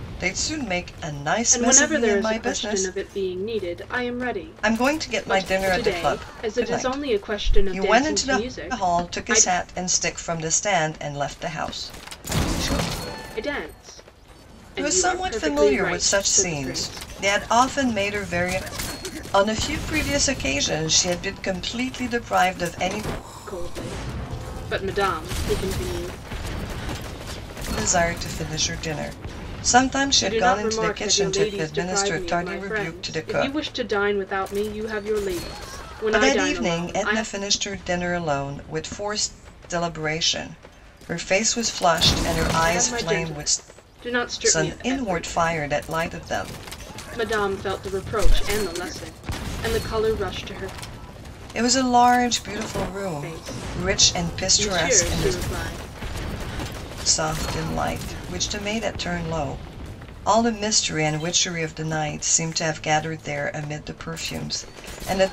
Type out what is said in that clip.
They'd soon make a nice mess of me in my business. And whenever there is a question of it being needed, I am ready. I'm going to get my dinner at the club. As it is only a question of dancing to music. You went into the hall, took his hat and stick from the stand, and left the house. I dance. He was somewhat familiar with such scenes. They had often made her very... On a few previous occasions, she had been completely deprived of any... Coldly. But madame, he continued, desired to finish her dinner. Sometimes she had gone into the kitchen to administer a tardy rebuke to the cook. If you wish to dine without me, you have your ladies. But that evening, Edna finished her dinner alone, with forced deliberation. Her face was flushed, and her eyes flamed with some inward fire that lighted them. Madame felt the reproach and the lesson, and the color rushed to her. It was a large, beautiful room, rich and picturesque in the soft dim light, which the maid had turned low. All the mystery and witchery of the night seemed to have gathered there amid the perfumes, and the